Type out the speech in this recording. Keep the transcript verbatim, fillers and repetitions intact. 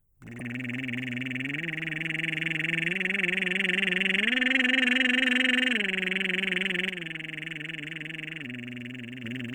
(no speech)